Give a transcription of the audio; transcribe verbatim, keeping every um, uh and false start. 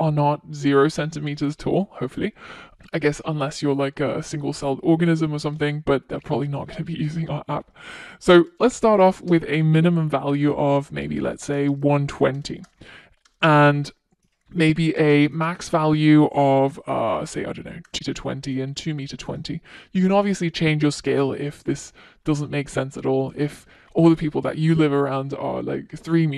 are not zero centimeters tall, hopefully. I guess unless you're like a single-celled organism or something, but they're probably not going to be using our app. So let's start off with a minimum value of maybe, let's say, one twenty. And maybe a max value of, uh, say, I don't know, two to twenty and two meter twenty. You can obviously change your scale if this doesn't make sense at all. If all the people that you live around are like three meters,